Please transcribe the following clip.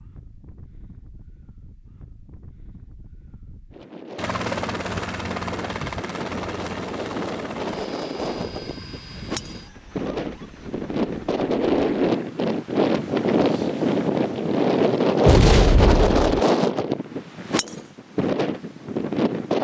(no speech)